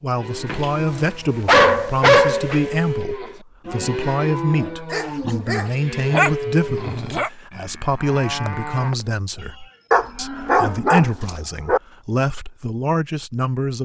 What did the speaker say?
While the supply of vegetable food promises to be ample, the supply of meat will be maintained with difficulty as population becomes denser, and the enterprising left the largest numbers of